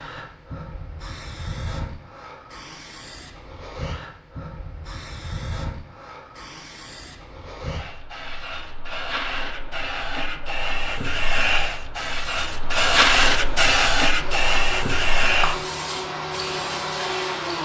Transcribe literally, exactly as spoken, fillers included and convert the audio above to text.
(no speech)